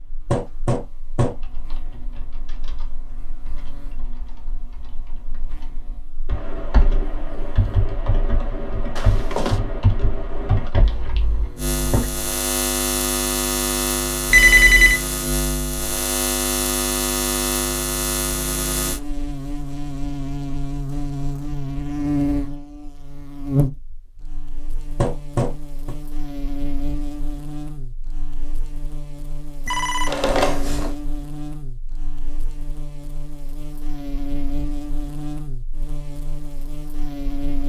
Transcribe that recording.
(no speech)